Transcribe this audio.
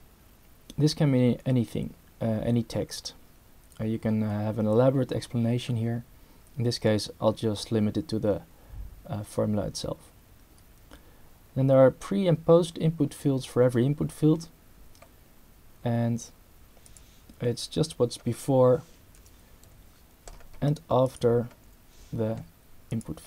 This can be anything, any text. You can have an elaborate explanation here. In this case, I'll just limit it to the formula itself. Then there are pre and post input fields for every input field, and it's just what's before and after the input